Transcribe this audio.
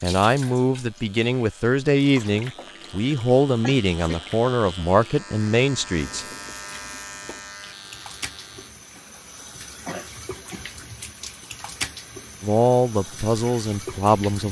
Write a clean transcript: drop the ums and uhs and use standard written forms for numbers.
and I move that beginning with Thursday evening, we hold a meeting on the corner of Market and Main Streets. All the puzzles and problems of